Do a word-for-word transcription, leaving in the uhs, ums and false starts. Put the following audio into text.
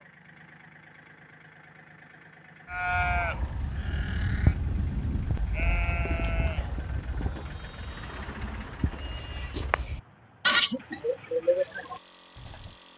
(no speech)